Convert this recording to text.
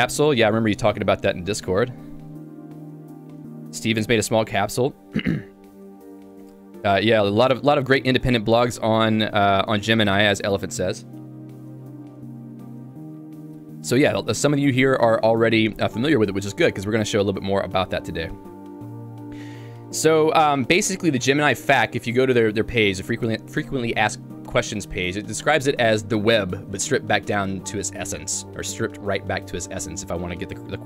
Capsule, yeah, I remember you talking about that in Discord. Steven's made a small capsule. Yeah, a lot of great independent blogs on Gemini, as Elephant says. So yeah, some of you here are already familiar with it, which is good because we're going to show a little bit more about that today. So basically, the Gemini FAQ, if you go to their page, the frequently asked questions page, it describes it as the web, but stripped back down to its essence, or stripped right back to its essence, if I want to get the